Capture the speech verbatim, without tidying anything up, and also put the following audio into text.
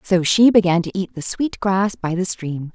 So she began to eat the sweet grass by the stream.